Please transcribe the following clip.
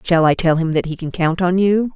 Shall I tell him that he can count on you?